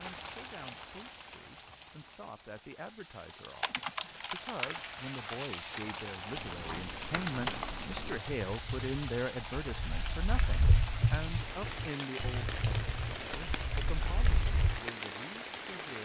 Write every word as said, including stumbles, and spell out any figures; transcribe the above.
and pull down safely and stopped at the advertiser office. Because when the boys gave their literary entertainment, Mister Hale put in their advertisements for nothing. And up in the old public hall, the compositors were released to give